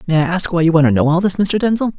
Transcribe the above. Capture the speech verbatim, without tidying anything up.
May I ask why you want to know all this, Mister Denzel?